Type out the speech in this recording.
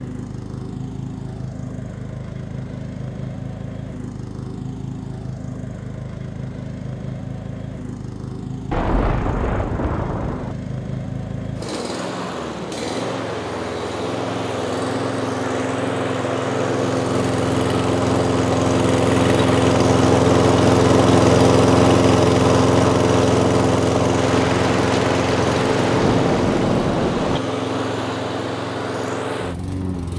(no speech)